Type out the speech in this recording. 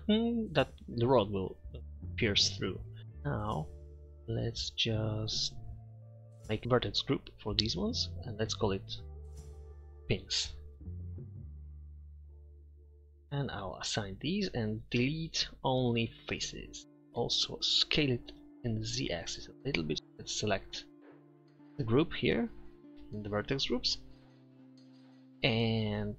that the rod will pierce through. Now let's just make a vertex group for these ones, and let's call it pins. And I'll assign these and delete only faces. Also scale it in the z-axis a little bit. Let's select the group here in the vertex groups, and